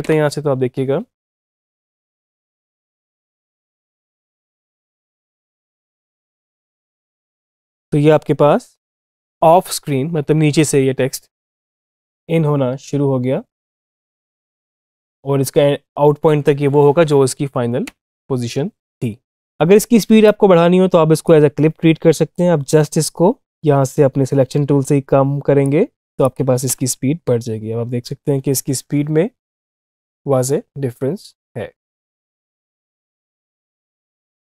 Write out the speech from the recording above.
यहाँ से, तो आप देखिएगा तो ये आपके पास ऑफ स्क्रीन मतलब नीचे से ये टेक्स्ट इन होना शुरू हो गया और इसका आउट पॉइंट तक ये वो होगा जो इसकी फाइनल पोजीशन थी। अगर इसकी स्पीड आपको बढ़ानी हो तो आप इसको एज अ क्लिप ट्रीट कर सकते हैं। आप जस्ट इसको यहाँ से अपने सिलेक्शन टूल से ही कम करेंगे तो आपके पास इसकी स्पीड बढ़ जाएगी। अब आप देख सकते हैं कि इसकी स्पीड में वाज़े डिफरेंस है।